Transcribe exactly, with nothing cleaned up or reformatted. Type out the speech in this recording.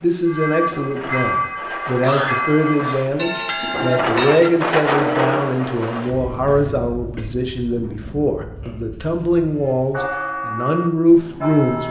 This is an excellent plan. It has the further advantage that the wagon settles down into a more horizontal position than before. The tumbling walls and unroofed rooms